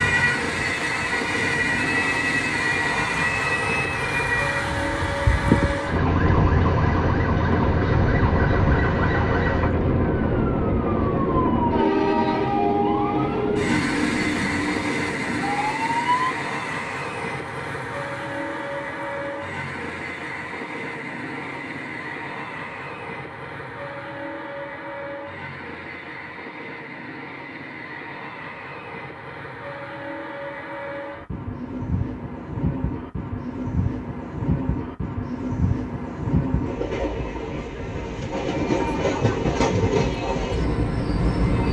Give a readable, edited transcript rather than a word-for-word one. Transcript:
(no speech)